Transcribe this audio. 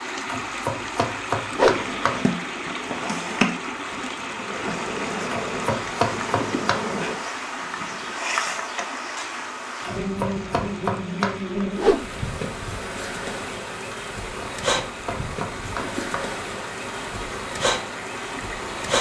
(no speech)